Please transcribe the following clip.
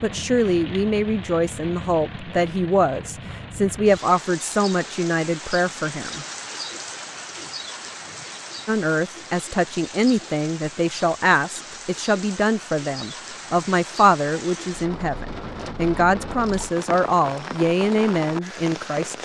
but surely we may rejoice in the hope that he was, since we have offered so much united prayer for him on earth, as touching anything that they shall ask, it shall be done for them, of my Father which is in heaven. And God's promises are all yea and amen in Christ